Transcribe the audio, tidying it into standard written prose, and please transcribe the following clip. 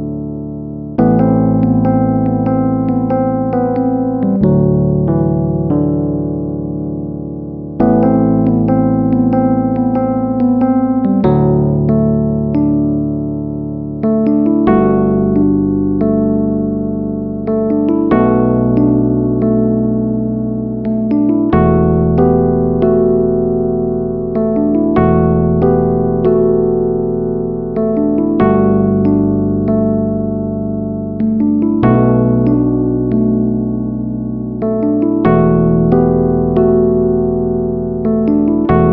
(no speech)